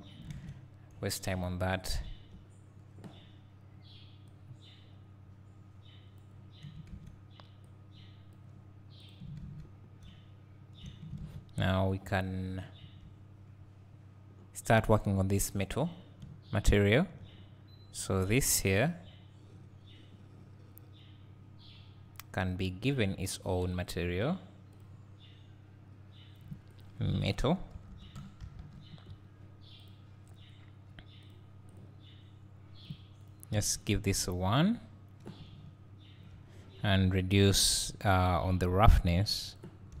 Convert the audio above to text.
waste time on that. Now we can start working on this material. So this here can be given its own material, metal. Just give this a 1 and reduce on the roughness